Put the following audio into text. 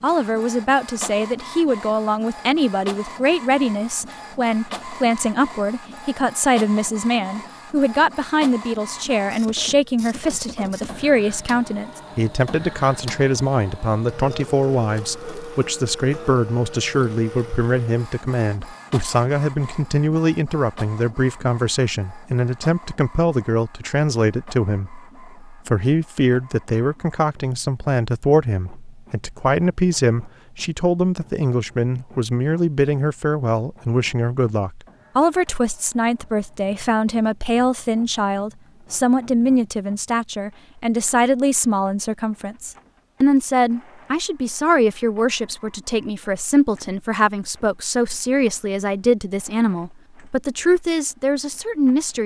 Oliver was about to say that he would go along with anybody with great readiness when, glancing upward, he caught sight of Mrs. Mann, who had got behind the beetle's chair and was shaking her fist at him with a furious countenance. He attempted to concentrate his mind upon the 24 wives, which this great bird most assuredly would permit him to command. Usanga had been continually interrupting their brief conversation in an attempt to compel the girl to translate it to him, for he feared that they were concocting some plan to thwart him, and to quiet and appease him, she told him that the Englishman was merely bidding her farewell and wishing her good luck. Oliver Twist's 9th birthday found him a pale, thin child, somewhat diminutive in stature, and decidedly small in circumference, and then said, "I should be sorry if your worships were to take me for a simpleton for having spoke so seriously as I did to this animal. But the truth is, there's a certain mystery